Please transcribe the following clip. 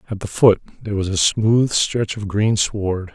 At the foot, there was a smooth stretch of green sward,